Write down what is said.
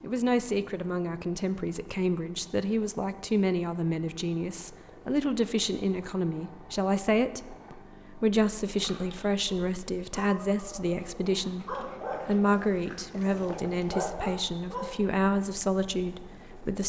It was no secret among our contemporaries at Cambridge that he was like too many other men of genius, a little deficient in economy. Shall I say it? We're just sufficiently fresh and restive to add zest to the expedition, and Marguerite revelled in anticipation of the few hours of solitude with the